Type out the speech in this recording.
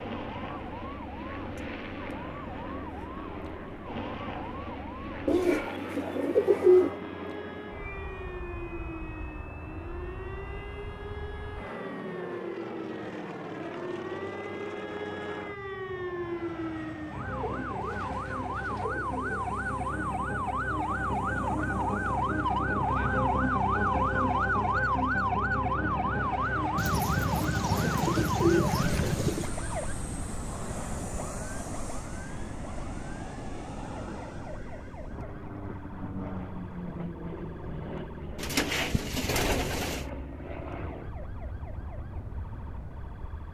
(no speech)